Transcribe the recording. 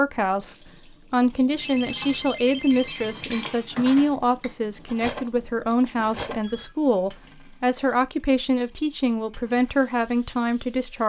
workhouse, on condition that she shall aid the mistress in such menial offices connected with her own house and the school, as her occupation of teaching will prevent her having time to discharge